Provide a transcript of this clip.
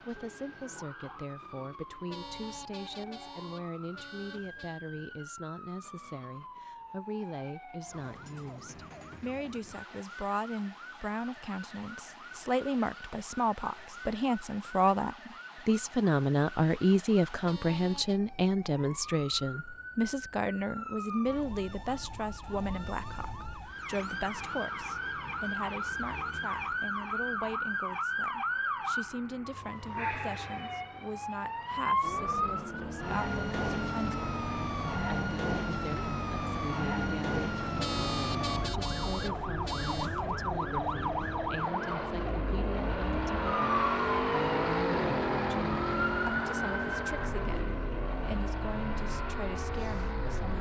With a simple circuit, therefore, between two stations and where an intermediate battery is not necessary, a relay is not used. Mary Dusak was broad and brown of countenance, slightly marked by smallpox, but handsome for all that. These phenomena are easy of comprehension and demonstration. Mrs. Gardner was admittedly the best-dressed woman in Black Hawk, drove the best horse, and had a smart trap and a little white and gold sleigh. She seemed indifferent to her possessions, was not half so solicitous about them as her friends were. With their complexity may be gathered from the following, which is quoted from American Telegraphy and Encyclopedia of Telegraph. Up to some of his tricks again, and is going to try to scare me,